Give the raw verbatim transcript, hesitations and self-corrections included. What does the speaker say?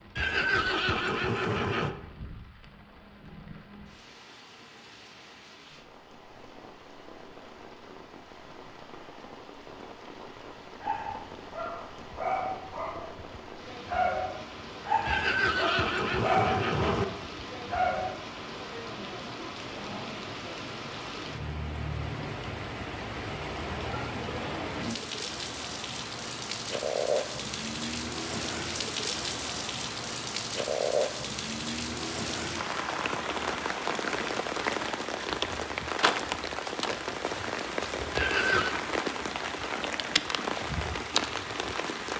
(no speech)